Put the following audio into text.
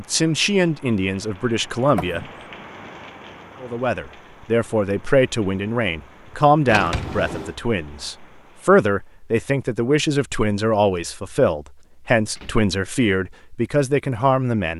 Tsimshian Indians of British Columbia the weather. Therefore, they pray to wind and rain. Calm down, breath of the twins. Further, they think that the wishes of twins are always fulfilled. Hence, twins are feared because they can harm the men